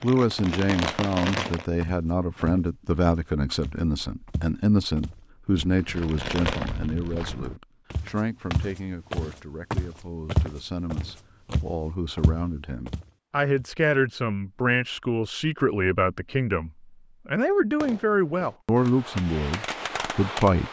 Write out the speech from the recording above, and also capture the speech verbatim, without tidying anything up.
Lewis and James found that they had not a friend at the Vatican except Innocent, and Innocent, whose nature was gentle and irresolute, shrank from taking a course directly opposed to the sentiments of all who surrounded him. I had scattered some branch schools secretly about the kingdom, and they were doing very well. Lord Luxembourg could fight